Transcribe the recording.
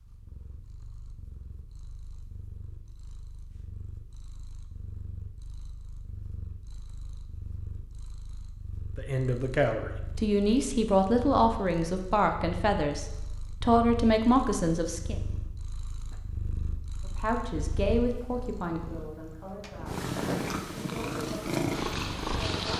The end of the gallery. To Eunice he brought little offerings of bark and feathers, taught her to make moccasins of skin, pouches gay with porcupine quills and colored grass.